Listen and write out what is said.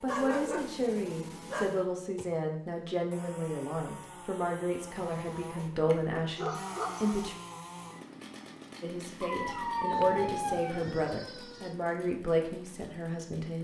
But what is it, Cherie? Said little Suzanne, now genuinely alarmed, for Marguerite's color had become dull and ashen, and betrayed his fate in order to save her brother. Had Marguerite Blakeney sent her husband to him?